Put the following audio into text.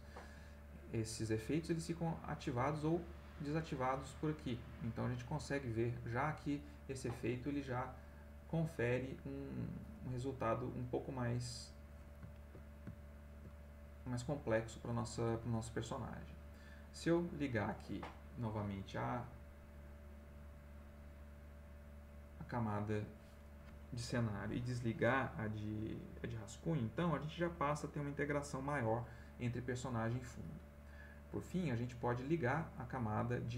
esses efeitos eles ficam ativados ou desativados por aqui. Então a gente consegue ver já que esse efeito ele já confere um resultado um pouco mais complexo para o nosso personagem. Se eu ligar aqui novamente a camada de cenário e desligar a de rascunho, então a gente já passa a ter uma integração maior entre personagem e fundo. Por fim, a gente pode ligar a camada de